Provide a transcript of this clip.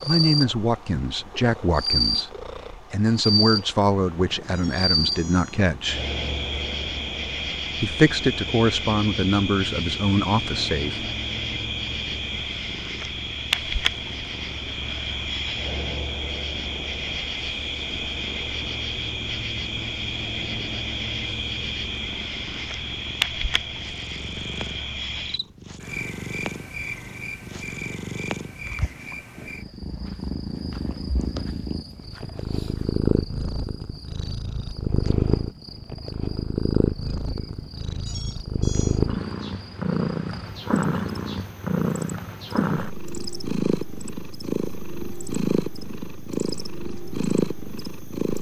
My name is Watkins, Jack Watkins. And then some words followed which Adam Adams did not catch. He fixed it to correspond with the numbers of his own office safe.